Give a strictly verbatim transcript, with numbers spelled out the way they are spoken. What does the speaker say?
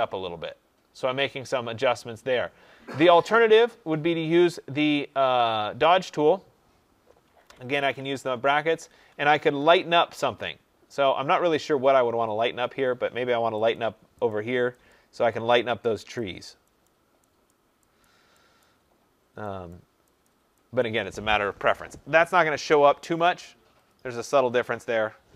up a little bit. So I'm making some adjustments there. The alternative would be to use the uh, dodge tool. Again, I can use the brackets, and I could lighten up something. So I'm not really sure what I would want to lighten up here, but maybe I want to lighten up over here so I can lighten up those trees. Um, but again, it's a matter of preference. That's not going to show up too much. There's a subtle difference there.